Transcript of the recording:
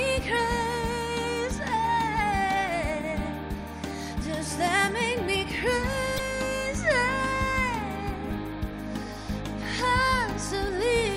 (no speech)